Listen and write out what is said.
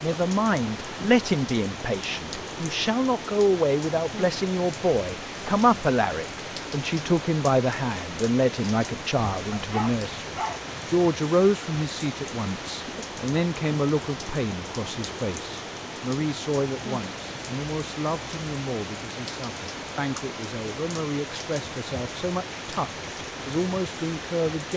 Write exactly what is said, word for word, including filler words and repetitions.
Never mind, let him be impatient. You shall not go away without blessing your boy. Come up, Alaric. And she took him by the hand and led him like a child into the nursery. George arose from his seat at once, and then came a look of pain across his face. Marie saw it at once, and almost loved him the more because he suffered. The banquet was over. Marie expressed herself so much touched as almost to incur the